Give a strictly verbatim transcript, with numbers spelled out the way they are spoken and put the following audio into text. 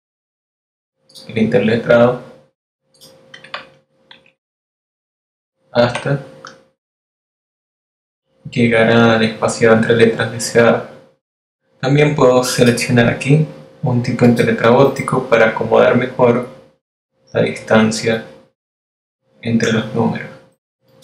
Ini terletrado hasta llegar al espacio entre letras deseado. También puedo seleccionar aquí un tipo de interletrado óptico para acomodar mejor la distancia entre los números.